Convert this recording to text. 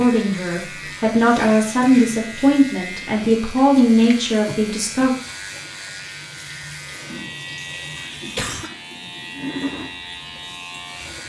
supporting her, had not our sudden disappointment and the appalling nature of the discovery.